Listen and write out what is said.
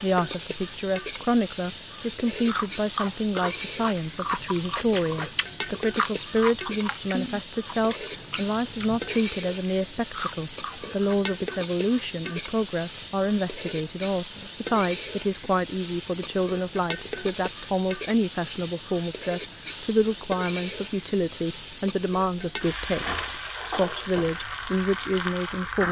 The art of the picturesque chronicler is completed by something like the science of the true historian. The critical spirit begins to manifest itself, and life is not treated as a mere spectacle, but the laws of its evolution and progress are investigated also. Besides, it is quite easy for the children of light to adapt almost any fashionable form of dress to the requirements of utility and the demands of good taste. Scotch Village, in which is most informed